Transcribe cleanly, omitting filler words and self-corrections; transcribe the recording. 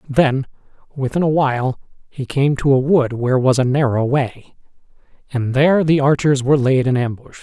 Then, within a while, he came to a wood where was a narrow way, and there the archers were laid in ambush.